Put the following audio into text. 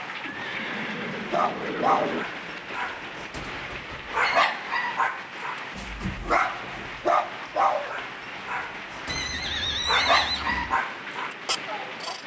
(no speech)